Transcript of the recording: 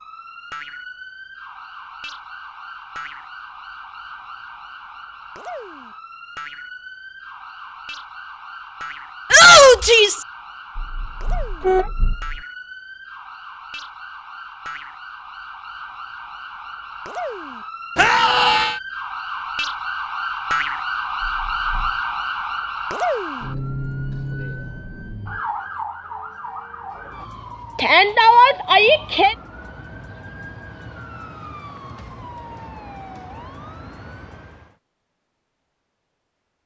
Oh, jeez! $10? Are you kidding?